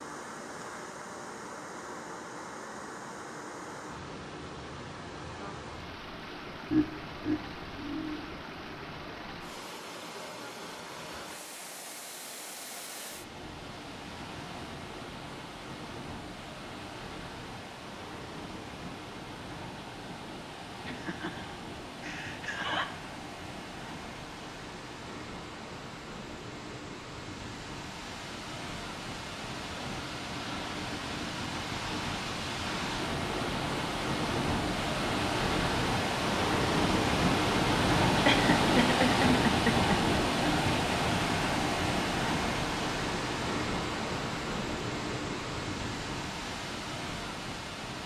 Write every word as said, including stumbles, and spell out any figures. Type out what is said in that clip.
(no speech)